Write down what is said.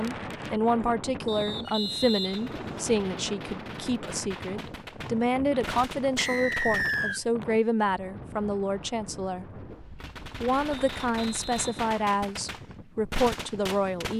and one particular, unfeminine, seeing that she could keep a secret, demanded a confidential report of so grave a matter from the Lord Chancellor, one of the kind specified as, report to the royal